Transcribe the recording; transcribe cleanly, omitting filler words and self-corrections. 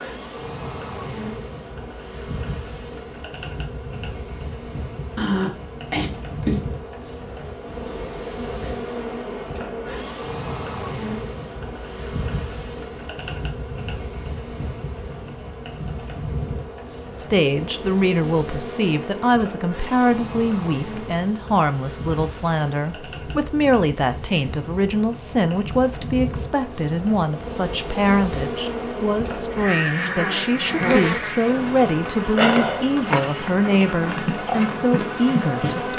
Stage, the reader will perceive that I was a comparatively weak and harmless little slander, with merely that taint of original sin which was to be expected in one of such parentage. It was strange that she should be so ready to believe evil of her neighbor, and so eager to